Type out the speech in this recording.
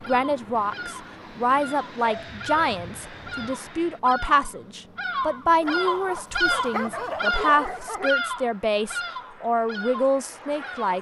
granite rocks rise up like giants to dispute our passage. But by numerous twistings, the path skirts their base or wriggles snake-like